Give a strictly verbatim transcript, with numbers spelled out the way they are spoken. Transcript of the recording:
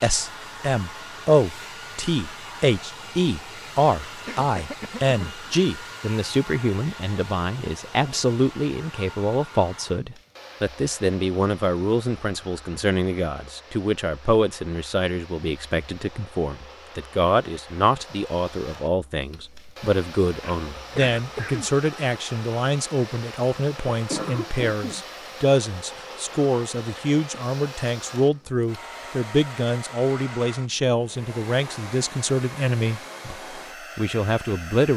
S M O T H E R I N G. Then the superhuman and divine is absolutely incapable of falsehood. Let this then be one of our rules and principles concerning the gods, to which our poets and reciters will be expected to conform, that God is not the author of all things, but of good only. Then, in concerted action, the lines opened at alternate points in pairs. Dozens, scores of the huge armored tanks rolled through, their big guns already blazing shells into the ranks of the disconcerted enemy. We shall have to obliterate